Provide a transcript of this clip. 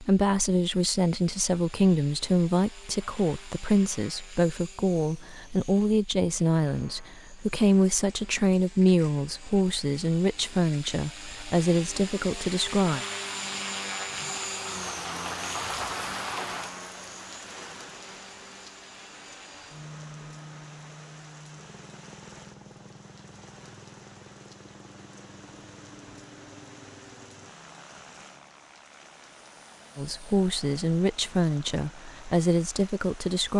Ambassadors were sent into several kingdoms to invite to court the princes, both of Gaul and all the adjacent islands, who came with such a train of mules, horses, and rich furniture as it is difficult to describe. Horses and rich furniture, as it is difficult to describe.